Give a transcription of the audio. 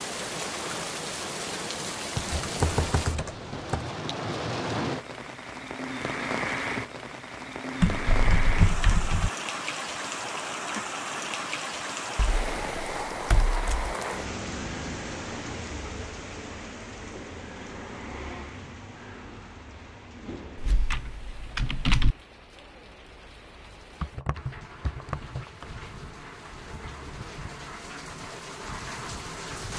(no speech)